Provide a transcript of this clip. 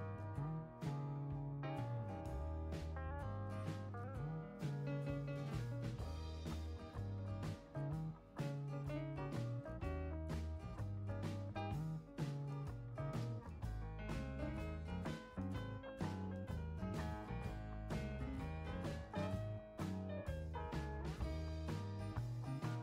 (no speech)